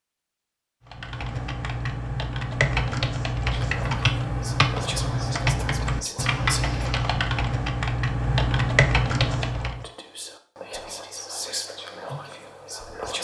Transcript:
(no speech)